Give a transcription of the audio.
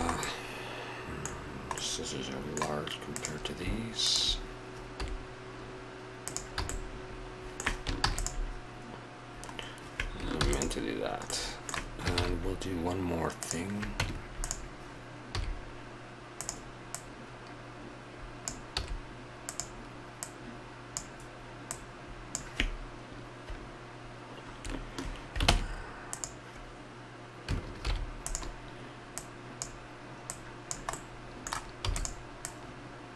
Scissors are large compared to these. I meant to do that. And we'll do one more thing.